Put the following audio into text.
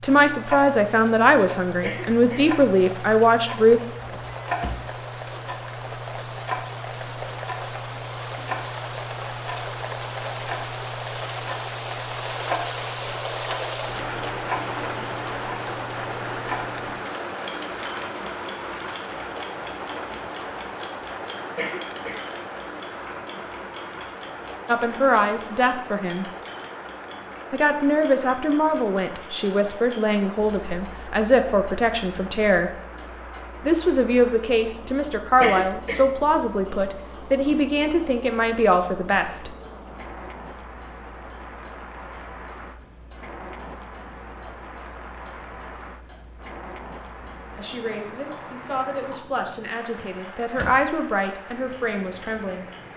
To my surprise, I found that I was hungry, and with deep relief, I watched Ruth up in her eyes death for him. "I got nervous after Marvell went," she whispered, laying hold of him, as if for protection from terror. This was a view of the case, to Mr. Carlyle, so plausibly put, that he began to think it might be all for the best. As she raised it, he saw that it was flushed and agitated, that her eyes were bright, and her frame was trembling.